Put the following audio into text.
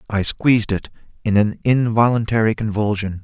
I squeezed it in an involuntary convulsion.